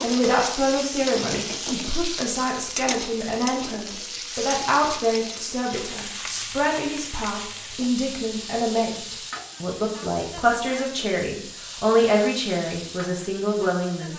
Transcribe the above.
and without further ceremony he pushed aside the skeleton and entered. But that outraged servitor sprang in his path, indignant and amazed. What looked like clusters of cherries, only every cherry was a single glowing leaf.